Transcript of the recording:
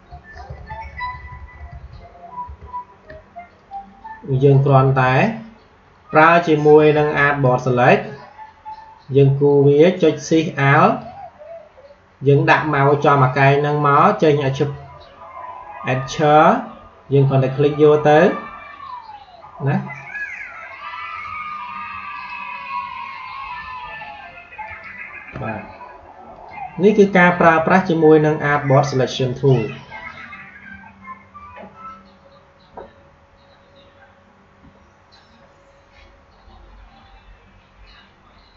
dương còn tái ra chỉ mùi đang add bọt select dương cú vía cho xí áo dương đạm màu cho mà cây nâng máu chơi nhà chụp Enter dương còn được click vô tới đó. Ní cứ ca pra chỉ mùi nâng add bọt selection tool